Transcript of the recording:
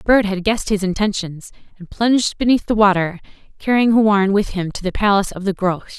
Bert had guessed his intentions and plunged beneath the water, carrying Huarn with him to the palace of the Groch.